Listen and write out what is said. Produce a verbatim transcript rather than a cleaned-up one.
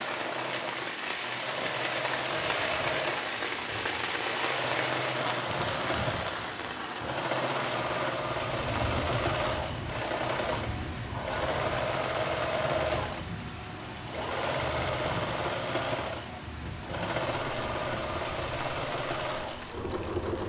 (no speech)